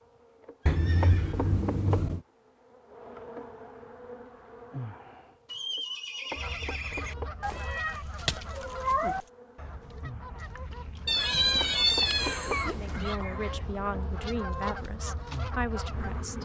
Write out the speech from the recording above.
Make Leona rich beyond the dream of avarice. I was depressed.